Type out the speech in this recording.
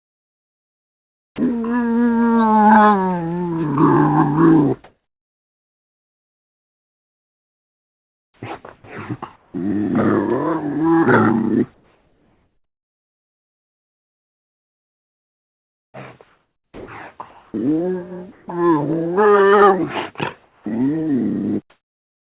(no speech)